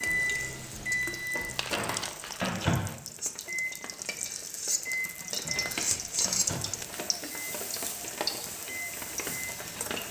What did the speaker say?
(no speech)